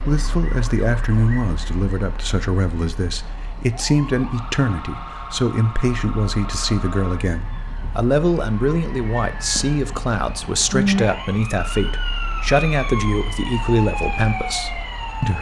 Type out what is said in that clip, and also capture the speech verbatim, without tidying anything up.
Blissful as the afternoon was delivered up to such a revel as this, it seemed an eternity, so impatient was he to see the girl again. A level and brilliantly white sea of clouds was stretched out beneath our feet, shutting out the view of the equally level pampas.